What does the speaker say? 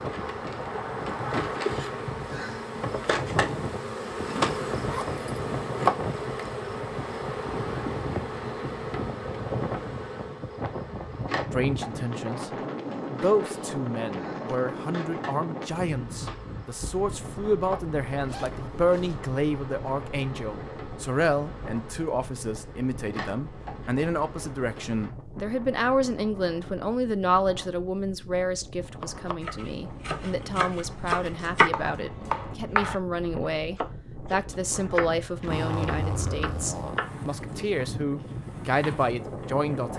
Strange intentions. Those two men were 100-armed giants. The swords flew about in their hands like the burning glaive of the Archangel. Sorel and 2 officers imitated them, and in an opposite direction. There had been hours in England when only the knowledge that a woman's rarest gift was coming to me, and that Tom was proud and happy about it, kept me from running away, back to the simple life of my own United States. Musketeers who, guided by it, joined D'Artagnan